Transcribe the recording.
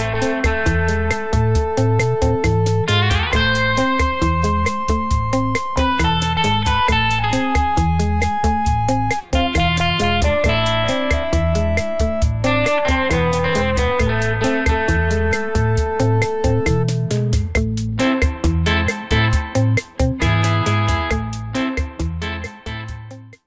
(no speech)